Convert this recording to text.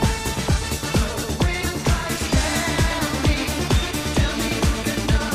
(no speech)